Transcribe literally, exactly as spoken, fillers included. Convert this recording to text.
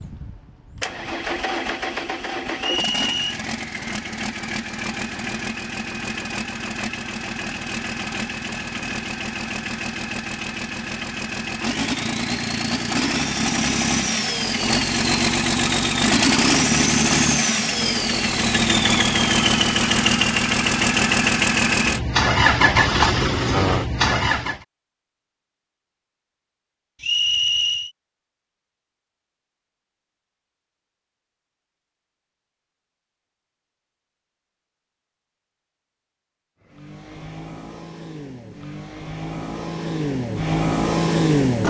(no speech)